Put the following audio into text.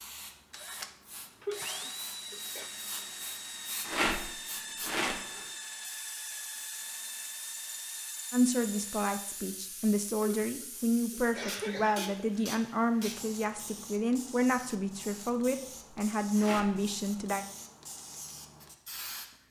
Answered this polite speech, and the soldiery, who knew perfectly well that the unarmed ecclesiastic within were not to be trifled with, and had no ambition to die.